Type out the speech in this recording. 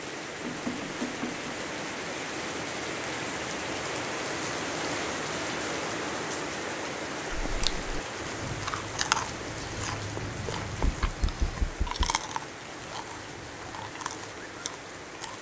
(no speech)